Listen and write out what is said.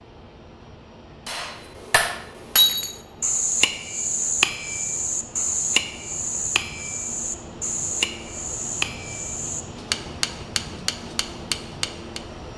(no speech)